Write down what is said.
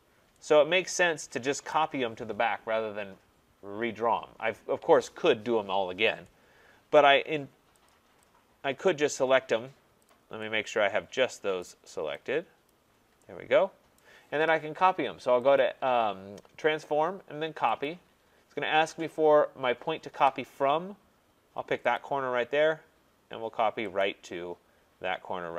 So it makes sense to just copy them to the back rather than redraw them. I, of course, could do them all again, but I could just select them. Let me make sure I have just those selected. There we go. And then I can copy them. So I'll go to transform and then copy. It's going to ask me for my point to copy from. I'll pick that corner right there, and we'll copy right to that corner